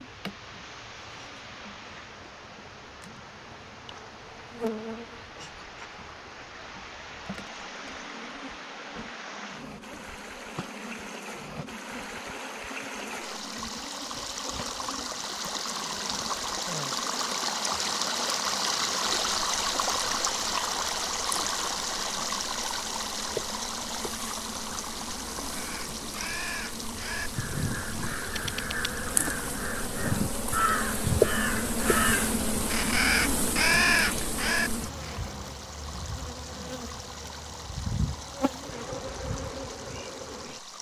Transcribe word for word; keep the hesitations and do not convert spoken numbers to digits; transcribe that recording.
(no speech)